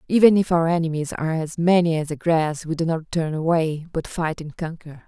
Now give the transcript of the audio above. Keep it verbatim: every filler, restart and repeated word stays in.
Even if our enemies are as many as the grass, we do not turn away, but fight and conquer.